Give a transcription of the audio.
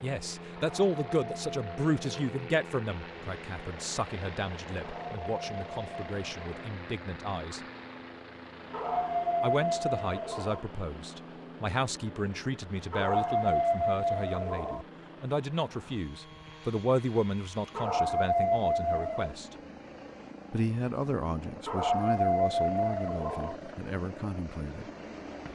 Yes, that's all the good that such a brute as you can get from them, cried Catherine, sucking her damaged lip and watching the conflagration with indignant eyes. I went to the Heights as I proposed. My housekeeper entreated me to bear a little note from her to her young lady, and I did not refuse, for the worthy woman was not conscious of anything odd in her request. But he had other objects which neither Russell nor Godolphin had ever contemplated.